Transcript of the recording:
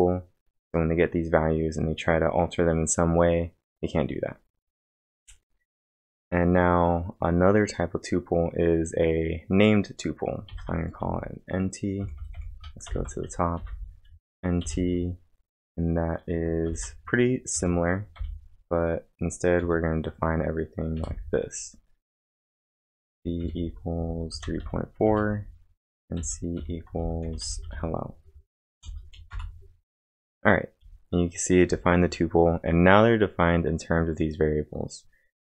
So when they get these values and they try to alter them in some way, they can't do that. And now another type of tuple is a named tuple. I'm going to call it NT. Let's go to the top. NT, and that is pretty similar, but instead we're going to define everything like this. C equals 3.4 and C equals hello. Alright, and you can see it defined the tuple, and now they're defined in terms of these variables.